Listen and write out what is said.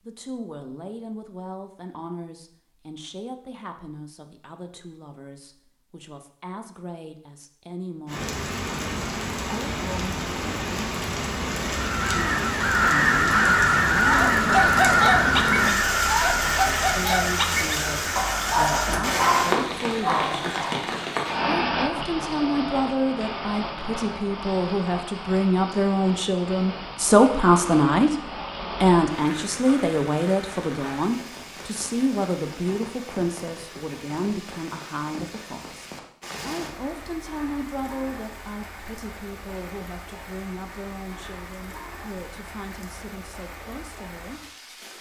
The two were laden with wealth and honors and shared the happiness of the other two lovers, which was as great as any morning. I often tell my brother that I pity people who have to bring up their own children. So passed the night, and anxiously they awaited for the dawn to see whether the beautiful princess would again become a hound of the forest. I often tell my brother that I pity people who have to bring up their own children, to find him sitting so close to her.